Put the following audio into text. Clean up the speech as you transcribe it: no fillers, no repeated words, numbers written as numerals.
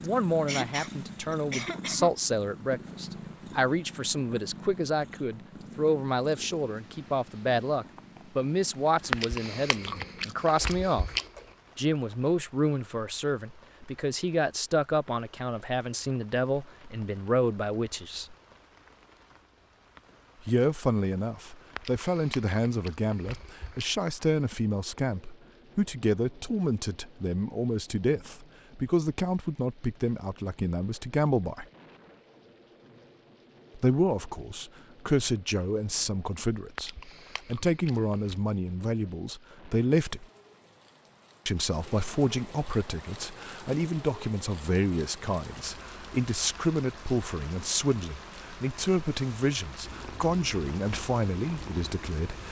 One morning I happened to turn over the salt cellar at breakfast. I reached for some of it as quick as I could, throw over my left shoulder and keep off the bad luck, but Miss Watson was in ahead of me and crossed me off. Jim was most ruined for a servant, because he got stuck up on account of having seen the devil and been rode by witches. Here, funnily enough, they fell into the hands of a gambler, a shyster and a female scamp, who together tormented them almost to death, because the Count would not pick them out lucky numbers to gamble by. They were, of course, Cursed Joe and some confederates, and taking Marana's money and valuables, they left himself by forging opera tickets and even documents of various kinds, indiscriminate pilfering and swindling, interpreting visions, conjuring, and finally, it is declared,